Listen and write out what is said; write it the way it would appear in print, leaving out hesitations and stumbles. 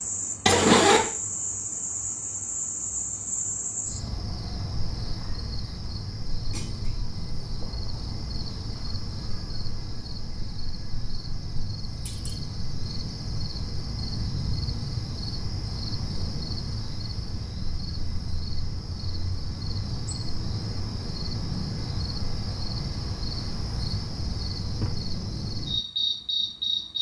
(no speech)